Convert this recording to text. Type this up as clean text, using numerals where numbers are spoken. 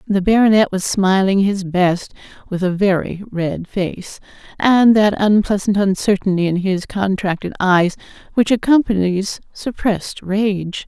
The baronet was smiling his best with a very red face, and that unpleasant uncertainty in his contracted eyes which accompanies suppressed rage.